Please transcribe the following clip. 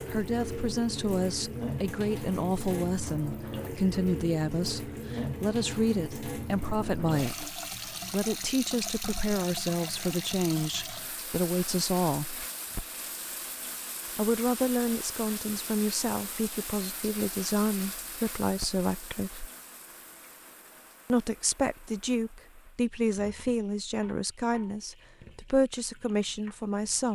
Her death presents to us a great and awful lesson, continued the abbess. Let us read it and profit by it. Let it teach us to prepare ourselves for the change that awaits us all. I would rather learn its contents from yourself if you positively desire me, replied Sir Ratcliffe. Not expect the Duke, deeply as I feel his generous kindness, to purchase a commission for my son.